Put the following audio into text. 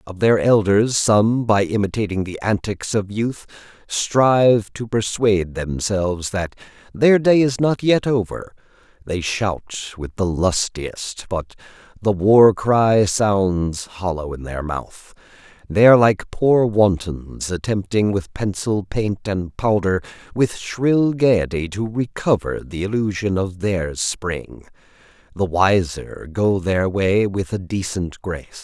Of their elders, some, by imitating the antics of youth, strive to persuade themselves that their day is not yet over. They shout with the lustiest, but the war cry sounds hollow in their mouth. They are like poor wantons attempting with pencil, paint, and powder, with shrill gaiety, to recover the illusion of their spring. The wiser go their way with a decent grace.